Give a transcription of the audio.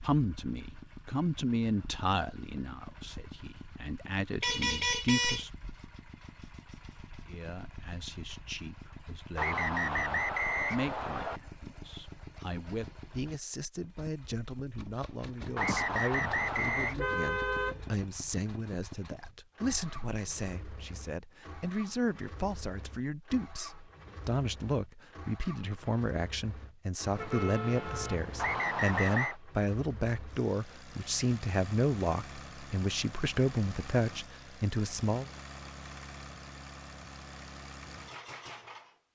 "Come to me entirely now," said he, and added in his deepest ear as his cheek was laid on mine, "Make my peace. I will." Being assisted by a gentleman who not long ago aspired to favorable hand, I am sanguine as to that. "Listen to what I say," she said, "and reserve your false arts for your dupes." Astonished look repeated her former action and softly led me up the stairs, and then by a little back door which seemed to have no lock, and which she pushed open with a touch, into a small